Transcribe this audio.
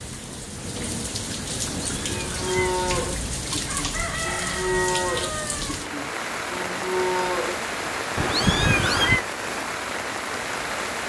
(no speech)